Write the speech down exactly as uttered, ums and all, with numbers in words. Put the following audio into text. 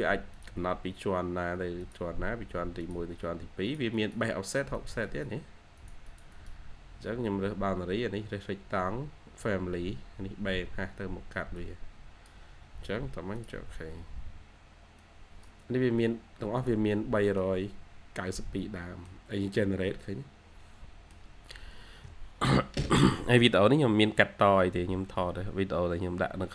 ai nạp bị chọn là từ chọn ná bị chọn thì mùi từ chọn thì phí vì miền bay offset offset thế này chắc nhầm được bao này này rồi tán family này bè ha từ một cặp về chắc tầm anh chọn cái đi về miền tổng óc về miền bay rồi cái speed đàm ai generate cái ai video này nhầm miền cắt tòi thì nhầm thò đấy video này nhầm đã